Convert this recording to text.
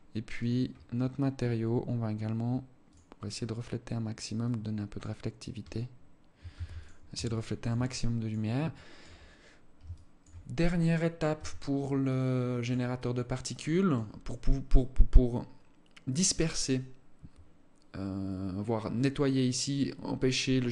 Et puis notre matériau, on va également, pour essayer de refléter un maximum, donner un peu de réflectivité, essayer de refléter un maximum de lumière. Dernière étape pour le générateur de particules, pour disperser, voire nettoyer ici, empêcher le